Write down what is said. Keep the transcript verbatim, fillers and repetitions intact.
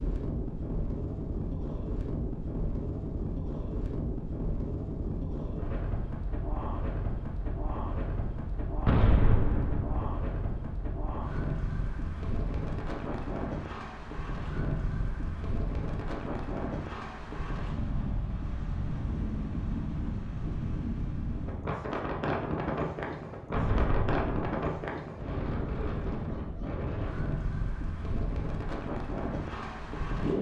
(no speech)